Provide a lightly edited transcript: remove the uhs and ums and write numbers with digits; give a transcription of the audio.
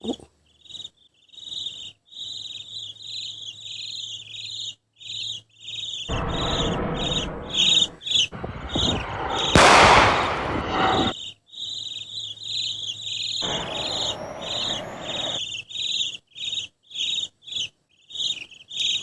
(no speech)